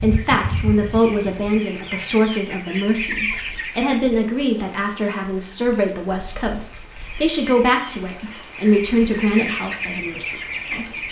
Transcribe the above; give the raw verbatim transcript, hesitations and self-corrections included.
In fact, when the boat was abandoned at the sources of the Mersey, it had been agreed that after having surveyed the west coast, they should go back to it and return to Granite House by the Mersey. Yes.